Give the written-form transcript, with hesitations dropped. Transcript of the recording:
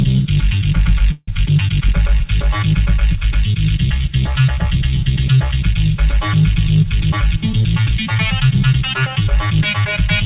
(no speech)